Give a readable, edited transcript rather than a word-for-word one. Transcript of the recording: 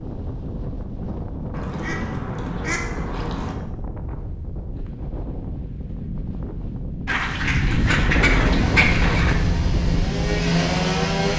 (no speech)